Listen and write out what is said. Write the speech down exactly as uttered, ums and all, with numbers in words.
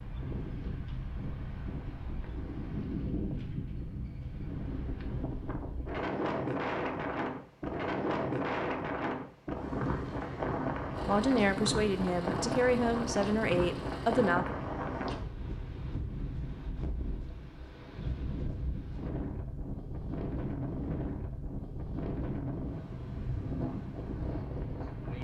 Laudonnière persuaded him to carry home seven or eight of the milk.